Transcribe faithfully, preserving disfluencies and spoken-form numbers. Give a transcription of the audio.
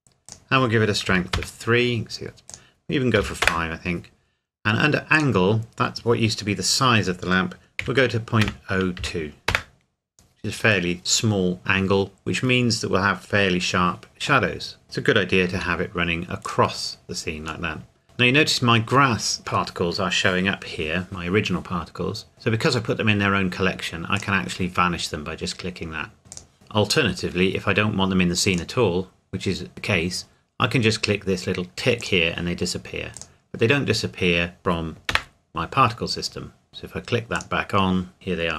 And we'll give it a strength of three. See, that's, we even go for five, I think. And under angle, that's what used to be the size of the lamp. We'll go to zero point zero two, which is a fairly small angle, which means that we'll have fairly sharp shadows. It's a good idea to have it running across the scene like that. Now you notice my grass particles are showing up here, my original particles. So because I put them in their own collection, I can actually vanish them by just clicking that. Alternatively, if I don't want them in the scene at all, which is the case, I can just click this little tick here and they disappear. But they don't disappear from my particle system. So if I click that back on, here they are.